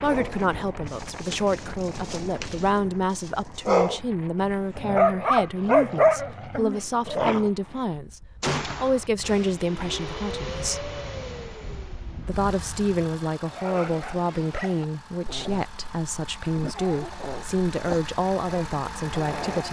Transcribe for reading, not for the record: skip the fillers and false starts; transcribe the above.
Margaret could not help her looks, with the short, curled upper lip, the round, massive, upturned chin, the manner of carrying her head, her movements, full of a soft, feminine defiance, always gave strangers the impression of haughtiness. The thought of Stephen was like a horrible, throbbing pain, which yet, as such pains do, seemed to urge all other thoughts into activity.